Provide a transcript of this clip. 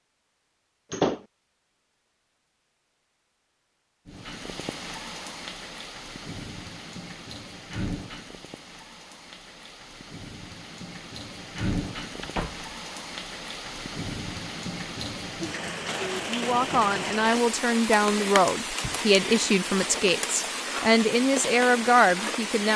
Walk on, and I will turn down the road he had issued from its gates, and in his Arab garb he could now